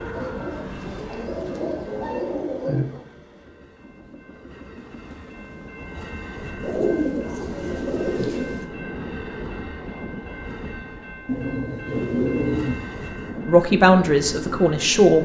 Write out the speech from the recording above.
Rocky boundaries of the Cornish shore